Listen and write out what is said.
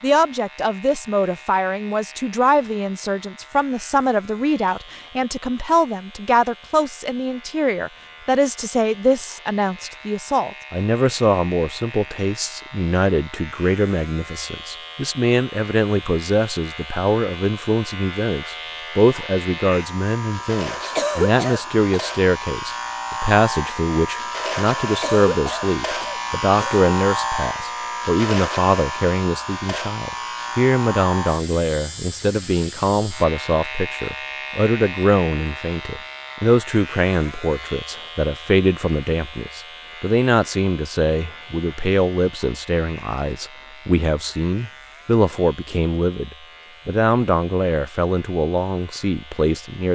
The object of this mode of firing was to drive the insurgents from the summit of the redoubt and to compel them to gather close in the interior. That is to say, this announced the assault. I never saw more simple tastes united to greater magnificence. This man evidently possesses the power of influencing events, both as regards men and things. And that mysterious staircase, the passage through which, not to disturb their sleep, the doctor and nurse pass, or even the father carrying the sleeping child. Here Madame Danglars, instead of being calmed by the soft picture, uttered a groan and fainted. And those two crayon portraits that have faded from the dampness, do they not seem to say, with their pale lips and staring eyes, "We have seen"? Villefort became livid. Madame Danglars fell into a long seat placed near